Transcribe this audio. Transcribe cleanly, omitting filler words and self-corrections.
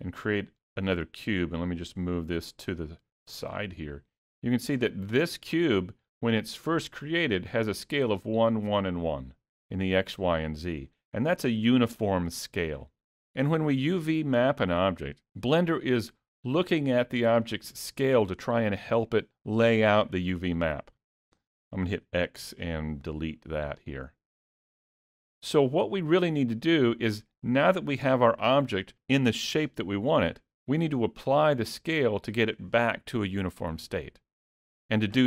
and create another cube. And let me just move this to the side here. You can see that this cube, when it's first created, has a scale of 1, 1, and 1 in the X, Y, and Z. And that's a uniform scale. And when we UV map an object, Blender is looking at the object's scale to try and help it lay out the UV map. I'm going to hit X and delete that here. So what we really need to do is, now that we have our object in the shape that we want it, we need to apply the scale to get it back to a uniform state. And to do